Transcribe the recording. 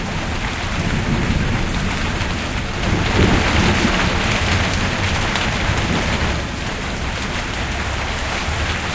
(no speech)